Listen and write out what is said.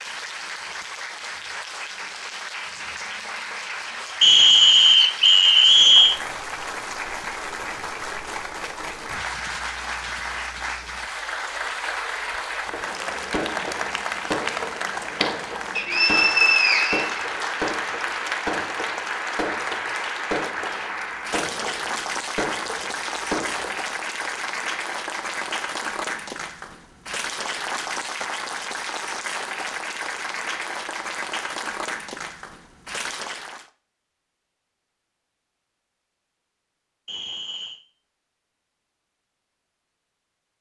(no speech)